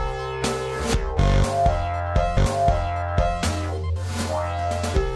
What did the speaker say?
(no speech)